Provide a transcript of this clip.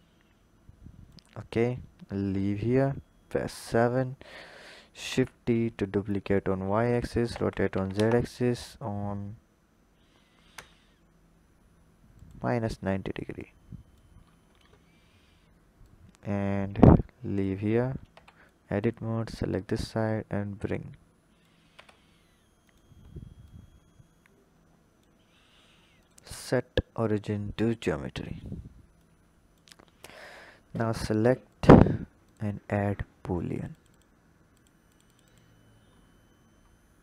Okay, leave here, press 7, shift T to duplicate on y-axis, rotate on z-axis on -90 degree, and leave here, edit mode, select this side and bring. Set origin to geometry. Now select and add boolean.